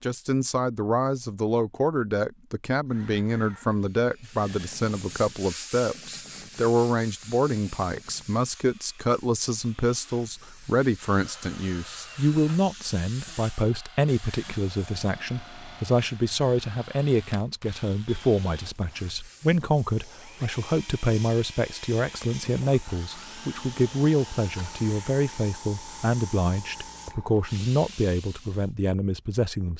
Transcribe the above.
Just inside the rise of the low quarterdeck, the cabin being entered from the deck by the descent of a couple of steps, there were ranged boarding pikes, muskets, cutlasses, and pistols, ready for instant use. You will not send by post any particulars of this action, as I should be sorry to have any accounts get home before my dispatches. When conquered, I shall hope to pay my respects to your Excellency at Naples, which will give real pleasure to your very faithful and obliged, precautions not be able to prevent the enemy's possessing themselves